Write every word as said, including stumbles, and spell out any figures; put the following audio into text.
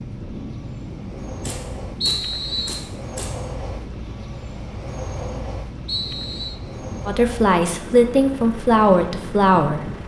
Butterflies flitting from flower to flower,